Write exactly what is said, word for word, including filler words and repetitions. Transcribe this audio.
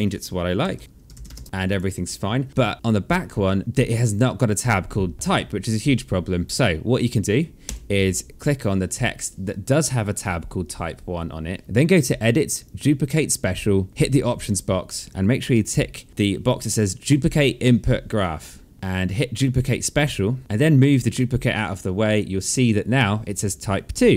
It's what I like. And everything's fine. But on the back one, it has not got a tab called type, which is a huge problem. So what you can do is click on the text that does have a tab called type one on it. Then go to edit, duplicate special, hit the options box, and make sure you tick the box that says duplicate input graph. And hit duplicate special, and then move the duplicate out of the way. You'll see that now it says type two.